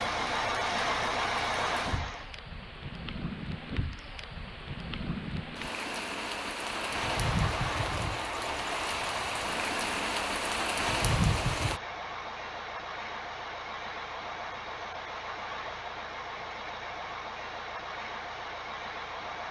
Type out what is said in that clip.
(no speech)